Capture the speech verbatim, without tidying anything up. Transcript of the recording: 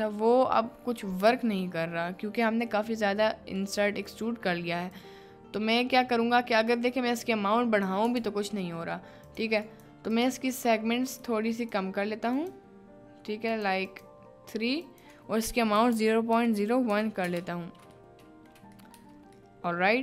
वो अब कुछ वर्क नहीं कर रहा क्योंकि हमने काफ़ी ज़्यादा इंसर्ट एक्सट्रूड कर लिया है। तो मैं क्या करूँगा कि अगर देखें मैं इसकी अमाउंट बढ़ाऊँ भी तो कुछ नहीं हो रहा, ठीक है। तो मैं इसकी सेगमेंट्स थोड़ी सी कम कर लेता हूँ, ठीक है, लाइक थ्री, और इसकी amount zero point zero one कर लेता हूँ। ऑलराइट,